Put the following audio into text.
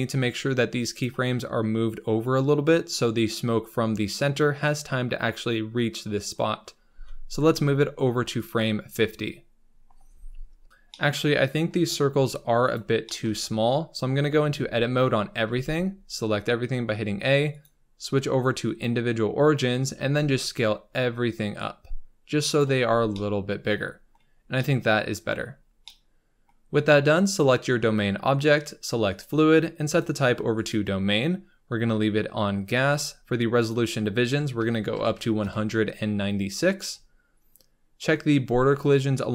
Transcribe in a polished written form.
Need to make sure that these keyframes are moved over a little bit so the smoke from the center has time to actually reach this spot. So let's move it over to frame 50. Actually, I think these circles are a bit too small, so I'm going to go into edit mode on everything, select everything by hitting A, switch over to individual origins, and then just scale everything up, just so they are a little bit bigger. And I think that is better. With that done, select your domain object, select fluid, and set the type over to domain. We're going to leave it on gas. For the resolution divisions, we're going to go up to 196. Check the border collisions